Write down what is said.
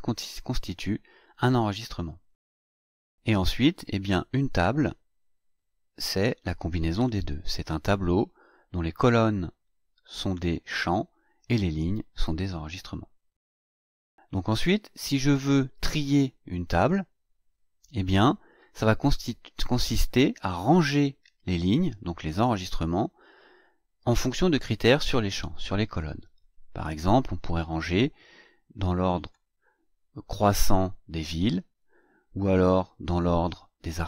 constitue un enregistrement. Et ensuite, eh bien, une table, c'est la combinaison des deux. C'est un tableau dont les colonnes sont des champs et les lignes sont des enregistrements. Donc ensuite, si je veux trier une table, eh bien, ça va consister à ranger les lignes, donc les enregistrements, en fonction de critères sur les champs, sur les colonnes. Par exemple, on pourrait ranger dans l'ordre croissant des villes, ou alors dans l'ordre des